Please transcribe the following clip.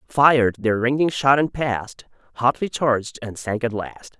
fired their ringing shot and passed, hotly charged and sank at last.